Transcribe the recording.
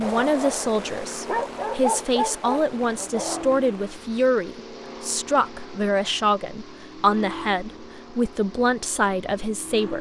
one of the soldiers, his face all at once distorted with fury, struck Vereshchagin on the head with the blunt side of his saber.